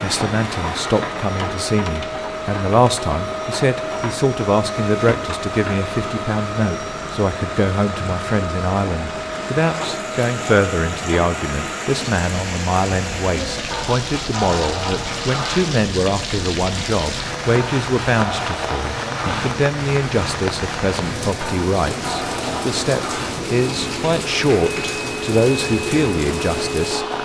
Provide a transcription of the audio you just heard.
Mr. Manton stopped coming to see me, and the last time he said he thought of asking the directors to give me a £50 note so I could go home to my friends in Ireland. Without going further into the argument, this man on the Mile End Waste pointed the moral that when two men were after the one job, wages were bound to fall, and condemned the injustice of present property rights. The step is quite short to those who feel the injustice